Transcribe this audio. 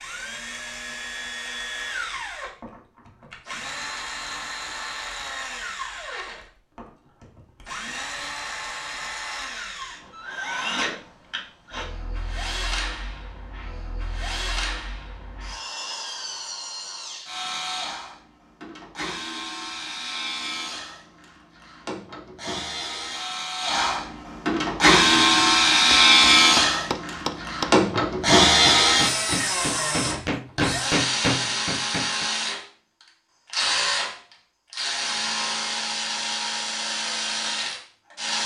(no speech)